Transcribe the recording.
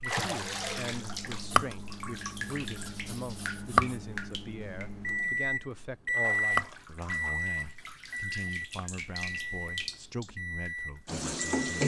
The fear and restraint which brooded among the denizens of the air began to affect all life. Run away, continued Farmer Brown's boy, stroking Redcoat.